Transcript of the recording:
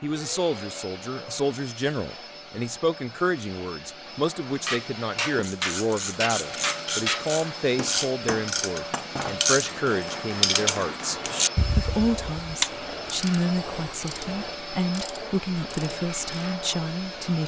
He was a soldier's soldier, a soldier's general, and he spoke encouraging words, most of which they could not hear amid the roar of the battle. But his calm face told their import, and fresh courage came into their hearts. Of all times, she murmured quite softly, and, looking up for the first time, shyly, to meet